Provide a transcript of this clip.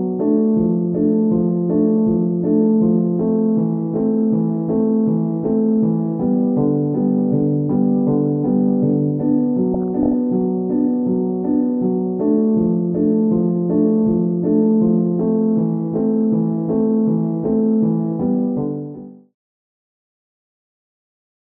(no speech)